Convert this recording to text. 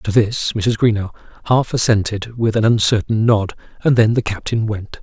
To this Mrs. Greenow half assented with an uncertain nod, and then the captain went.